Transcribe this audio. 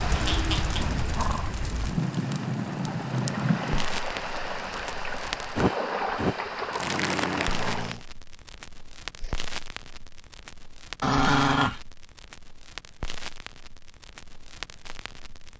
(no speech)